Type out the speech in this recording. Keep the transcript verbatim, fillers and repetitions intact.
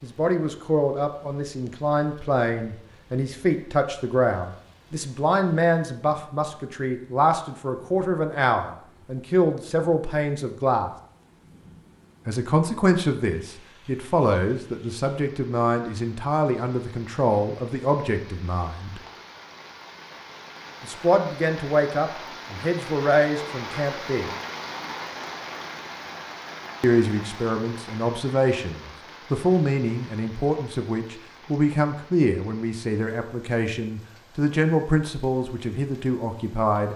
His body was coiled up on this inclined plane, and his feet touched the ground. This blind man's buff musketry lasted for a quarter of an hour and killed several panes of glass. As a consequence of this, it follows that the subjective mind is entirely under the control of the objective mind. The squad began to wake up, and heads were raised from Camp B. A series of experiments and observations, the full meaning and importance of which will become clear when we see their application to the general principles which have hitherto occupied